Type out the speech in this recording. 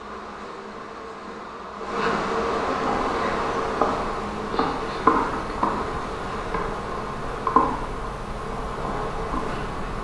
(no speech)